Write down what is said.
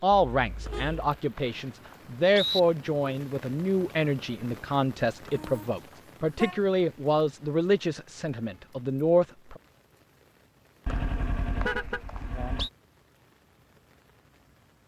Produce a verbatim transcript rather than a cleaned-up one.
all ranks and occupations therefore joined with a new energy in the contest it provoked. Particularly was the religious sentiment of the North